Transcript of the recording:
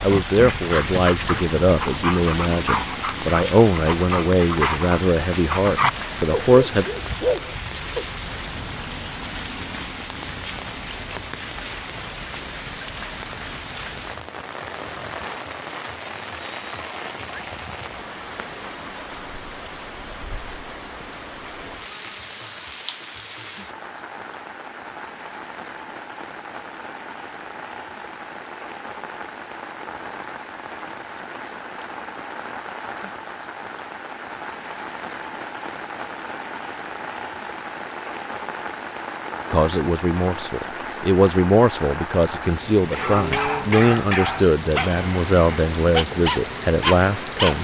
I was therefore obliged to give it up, as you may imagine, but I own I went away with rather a heavy heart, for the horse had... because it was remorseful. It was remorseful because it concealed a crime. Lillian understood that Mademoiselle Danglars' visit had at last come